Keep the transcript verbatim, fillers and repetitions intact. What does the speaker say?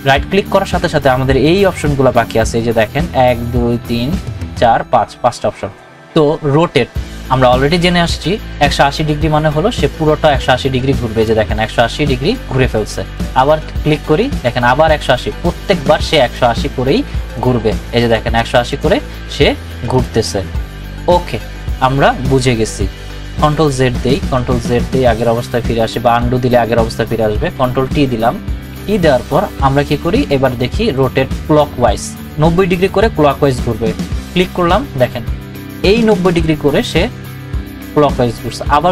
Right click করার সাথে সাথে আমাদের এই অপশনগুলো বাকি আছে, এই যে দেখেন এক দুই তিন চার পাঁচ পাঁচটা অপশন। তো রোটেট আমরা অলরেডি জেনে আসছি, একশো আশি ডিগ্রি মানে হলো সে পুরোটা একশো আশি ডিগ্রি ঘুরবে, যে দেখেন একশো আশি ডিগ্রি ঘুরে ফেলছে। আবার ক্লিক করি, দেখেন আবার একশো আশি, প্রত্যেকবার সে একশো আশি করেই ঘুরবে, এই যে দেখেন একশো আশি করে সে ঘুরতেছে। ওকে, আমরা বুঝে গেছি। কন্ট্রোল জেড দেই, কন্ট্রোল জেড দিয়ে আগের অবস্থায় ফিরে আসে, বা আন্ডু দিলে আগের অবস্থায় ফিরে আসবে। কন্ট্রোল টি দিলাম, টি দেওয়ার পর আমরা কি করি, এবার দেখি রোটেট ক্লকওয়াইজ, নব্বই ডিগ্রি করে ক্লকওয়াইজ ঘুরবে। ক্লিক করলাম, দেখেন এই নব্বই ডিগ্রি করে সে ক্লকওয়াইজ ঘুরছে। আবার